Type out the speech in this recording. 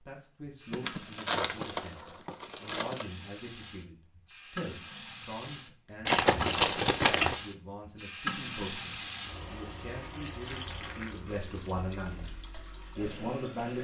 Passageway slopes in the Japanese center, a margin highway to Seoul. Still, bronze and steel continue to advance in a sticking posture, and are scarcely able to see abreast of one another. It's one of the